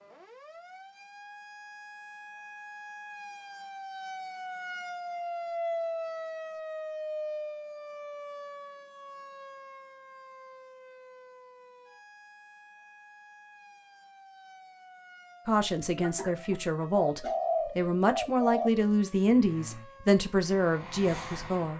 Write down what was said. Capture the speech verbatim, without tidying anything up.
Cautions against their future revolt, they were much more likely to lose the Indies than to preserve Guipuscoa.